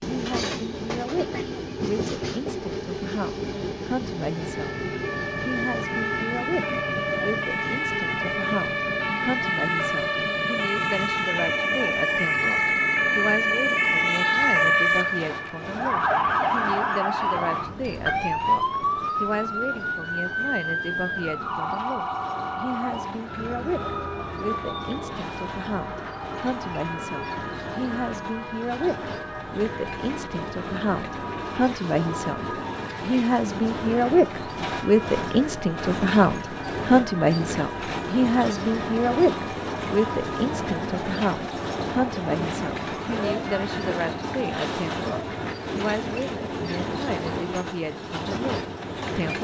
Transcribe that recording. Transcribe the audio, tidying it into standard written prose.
He has been with He has been with the instinct of a hound, hunting by himself. He knew that I should arrive today at 10 o'clock. He was waiting for me at 9 at the Barrière du Pont d'Amour. He knew that I should arrive today at 10 o'clock. He was waiting for me at 9 at the Barrière du Pont d'Amour. He has been here a week with the instinct of a hound, hunting by himself. He has been here a week with the instinct of a hound, hunting by himself. He has been here a week with the instinct of a hound, hunting by himself. He has been here a week with the instinct of a hound, hunting by himself. He knew that I should arrive today at 10 o'clock. He was waiting for me at 9 at the Barrière du Pont d'Amour. 10 o'clock.